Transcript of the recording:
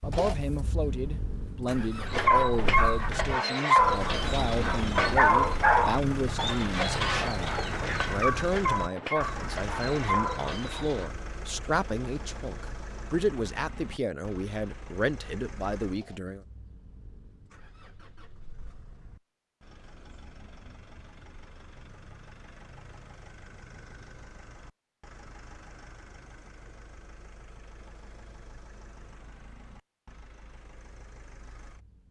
Above him floated, blended all the vague distortions of the cloud and the wave, boundless dreams of shadow. When I returned to my apartments, I found him on the floor, strapping a trunk. Bridget was at the piano we had rented by the week during...